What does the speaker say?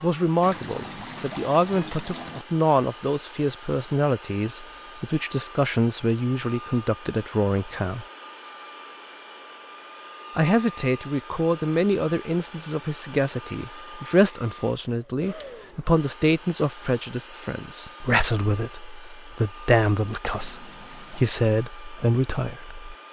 It was remarkable that the argument partook of none of those fierce personalities with which discussions were usually conducted at Roaring Camp. I hesitate to record the many other instances of his sagacity, which rest, unfortunately, upon the statements of prejudiced friends. "Wrestled with it, the damned little cuss," he said, and retired.